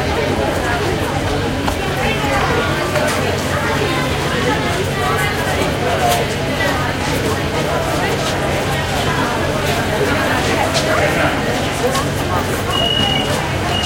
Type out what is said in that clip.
(no speech)